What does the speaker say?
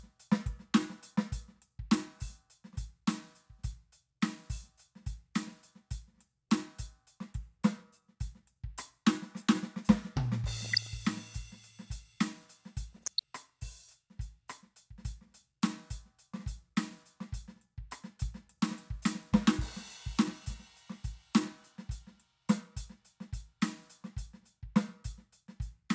(no speech)